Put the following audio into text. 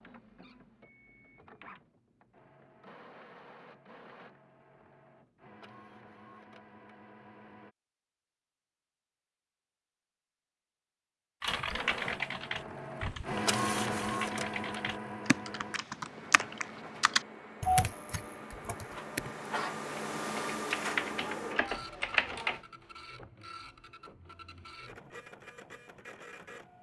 (no speech)